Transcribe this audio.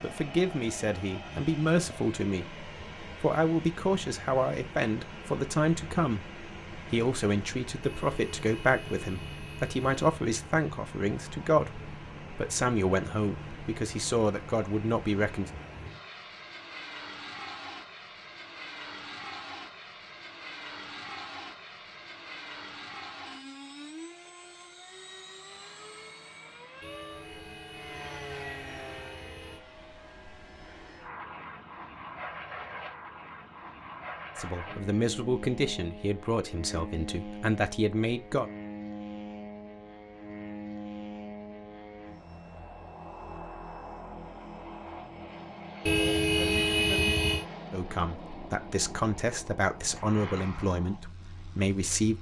But forgive me, said he, and be merciful to me, for I will be cautious how I offend for the time to come. He also entreated the prophet to go back with him, that he might offer his thank offerings to God. But Samuel went home, because he saw that God would not be reckoned. Of the miserable condition he had brought himself into, and that he had made God. O come, that this contest about this honourable employment may receive